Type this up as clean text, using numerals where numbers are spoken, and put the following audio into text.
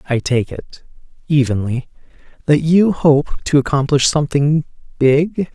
I take it, evenly, that you hope to accomplish something big